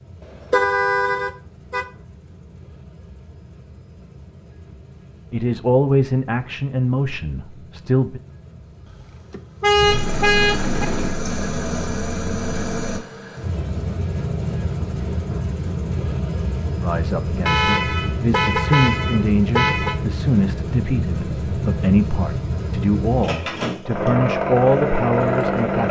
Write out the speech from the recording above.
It is always in action and motion, still. Rise up against it. It is the soonest endangered, the soonest defeated of any party. To do all, to furnish all the powers and